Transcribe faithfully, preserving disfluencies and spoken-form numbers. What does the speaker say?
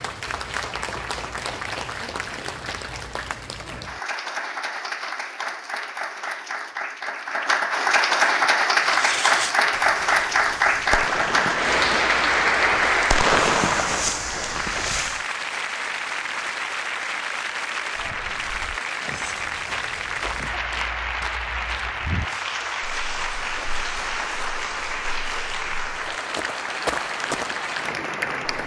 (no speech)